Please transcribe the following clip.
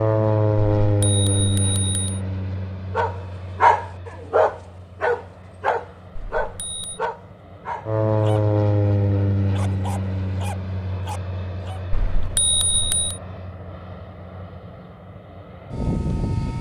(no speech)